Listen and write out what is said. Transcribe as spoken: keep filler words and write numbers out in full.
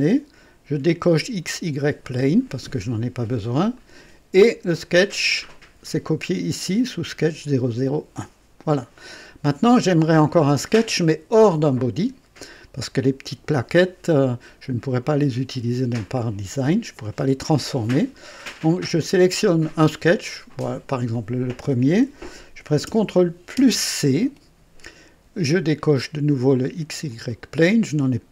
Je décoche X Y plane parce que je n'en ai pas besoin. Et le sketch, c'est copié ici sous sketch zéro zéro un. Voilà. Maintenant, j'aimerais encore un sketch, mais hors d'un body. Parce que les petites plaquettes, euh, je ne pourrais pas les utiliser dans Part Design, je ne pourrais pas les transformer. Donc je sélectionne un sketch, voilà, par exemple le premier, je presse contrôle plus C, je décoche de nouveau le X Y plane, je n'en ai